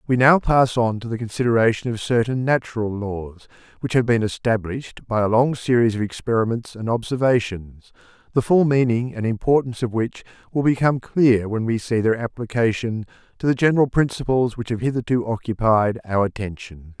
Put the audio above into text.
We now pass on to the consideration of certain natural laws, which have been established by a long series of experiments and observations, the full meaning and importance of which will become clear when we see their application to the general principles which have hitherto occupied our attention.